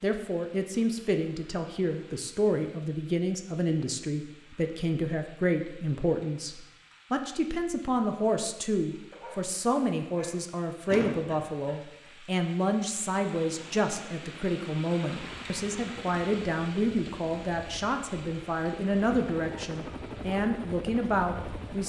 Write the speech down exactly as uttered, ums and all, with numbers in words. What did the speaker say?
Therefore, it seems fitting to tell here the story of the beginnings of an industry that came to have great importance. Much depends upon the horse, too, for so many horses are afraid of a buffalo and lunge sideways just at the critical moment. Horses had quieted down. We recalled that shots had been fired in another direction, and looking about, we